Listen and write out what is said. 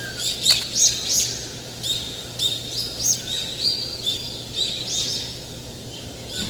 (no speech)